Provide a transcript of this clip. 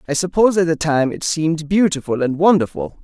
I suppose at the time it seemed beautiful and wonderful.